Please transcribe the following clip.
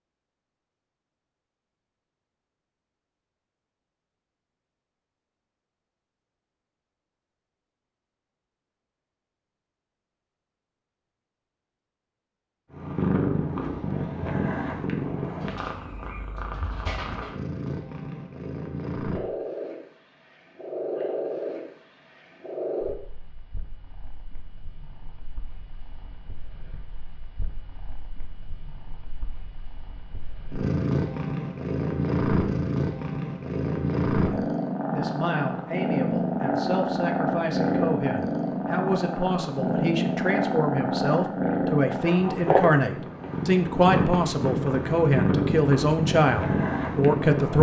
This mild, amiable, and self-sacrificing Kohen, how was it possible that he should transform himself to a fiend incarnate? It seemed quite possible for the Kohen to kill his own child, or cut the throat